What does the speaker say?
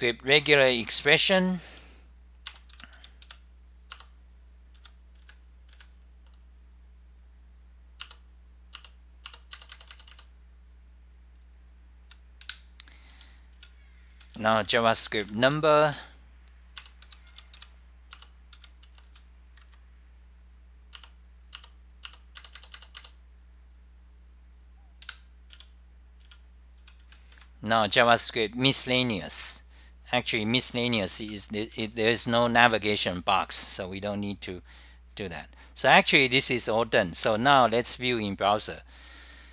with regular expression. Now JavaScript number. Now JavaScript miscellaneous. Actually miscellaneous is there is no navigation box, so we don't need to do that. So actually this is all done. So now let's view in browser.